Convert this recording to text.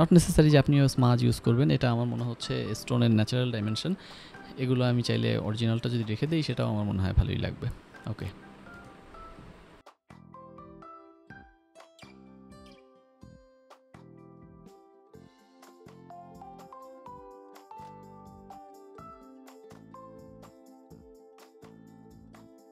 Not necessary যে আপনি smudge use করবেন, এটা আমার মনে হচ্ছে স্টোনের ন্যাচারাল ডাইমেনশন, এগুলো আমি চাইলে অরিজিনালটা যদি রেখে দিই সেটাও আমার মনে হয় ভালোই লাগবে। ওকে,